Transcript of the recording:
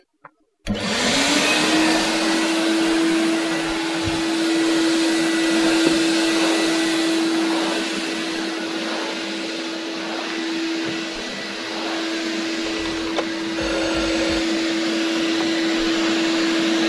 (no speech)